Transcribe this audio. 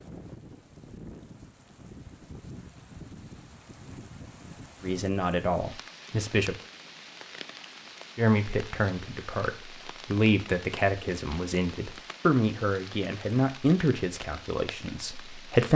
Reason not at all. Miss Bishop. Jeremy Pitt turned to depart, relieved that the catechism was ended. Never meet her again had not entered his calculations, had